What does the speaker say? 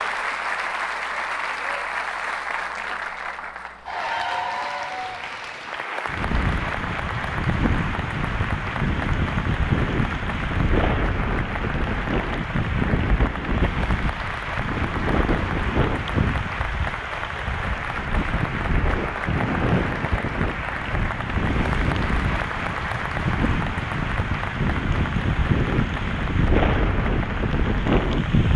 (no speech)